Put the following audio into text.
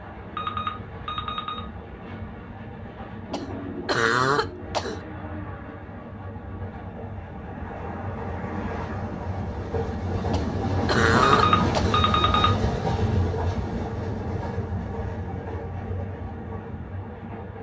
(no speech)